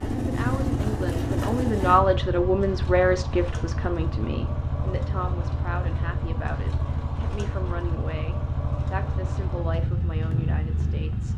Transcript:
I've been out in England with only the knowledge that a woman's rarest gift was coming to me, and that Tom was proud and happy about it, kept me from running away, back to the simple life of my own United States.